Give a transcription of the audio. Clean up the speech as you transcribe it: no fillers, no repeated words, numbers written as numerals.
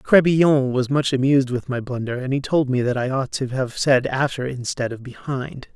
Crébillon was much amused with my blunder, and he told me that I ought to have said after instead of behind.